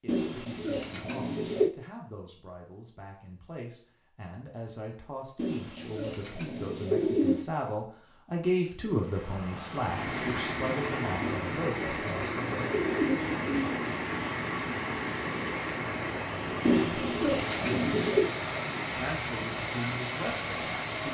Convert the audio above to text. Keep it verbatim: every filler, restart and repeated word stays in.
It's pretty doggone neat to have those bridles back in place, and as I tossed each over the peak of the Mexican saddle, I gave two of the ponies slaps which started them off at a lope across the road. As for what the pony was resting,